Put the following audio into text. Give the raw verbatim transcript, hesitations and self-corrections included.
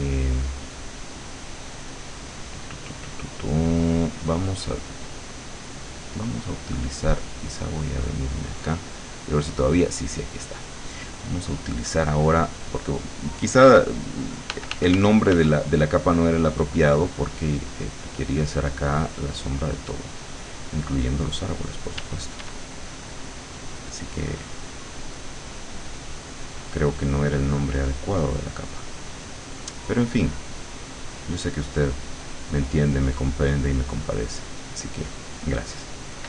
Vamos a vamos a utilizar, quizá voy a venirme acá y a ver si todavía, sí, sí, aquí está. Vamos a utilizar ahora, porque quizá el nombre de la, de la capa no era el apropiado, porque eh, quería hacer acá la sombra de todo, incluyendo los árboles, por supuesto. Así que creo que no era el nombre adecuado de la capa. Pero en fin, yo sé que usted me entiende, me comprende y me compadece. Así que, gracias.